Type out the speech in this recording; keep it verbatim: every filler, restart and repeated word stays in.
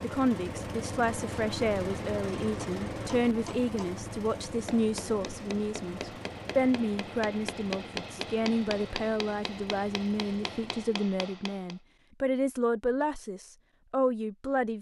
The convicts, this slice of fresh air was early eating, turned with eagerness to watch this new source of amusement. "Bend me," cried Mister Mogford, scanning by the pale light of the rising moon the features of the murdered man. "But it is Lord Bellasis! Oh, you bloody